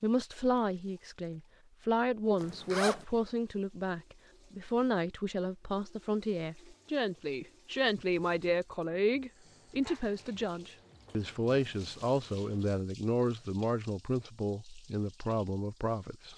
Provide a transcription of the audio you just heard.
"We must fly," he exclaimed, "fly at once, without pausing to look back. Before night we shall have passed the frontier." "Gently, gently, my dear colleague," interposed the judge. It is fallacious also in that it ignores the marginal principle in the problem of profits.